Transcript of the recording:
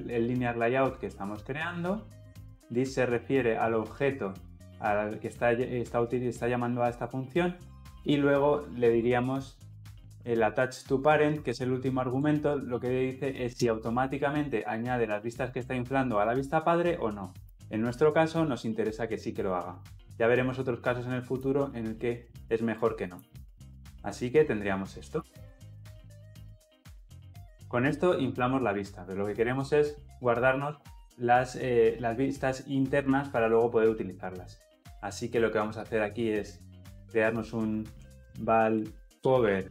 el linear layout que estamos creando. This se refiere al objeto al que está llamando a esta función, y luego le diríamos el attach to parent, que es el último argumento. Lo que dice es si automáticamente añade las vistas que está inflando a la vista padre o no. En nuestro caso nos interesa que sí que lo haga. Ya veremos otros casos en el futuro en el que es mejor que no. Así que tendríamos esto. Con esto inflamos la vista, pero lo que queremos es guardarnos las vistas internas para luego poder utilizarlas. Así que lo que vamos a hacer aquí es crearnos un val cover